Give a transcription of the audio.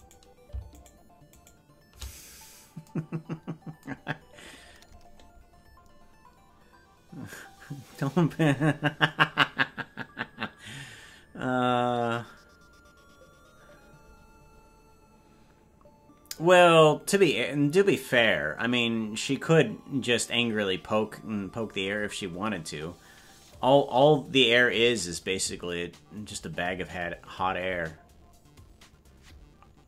Don't be... Well, to be fair, I mean, she could just angrily poke the air if she wanted to. All the air is basically just a bag of hot air.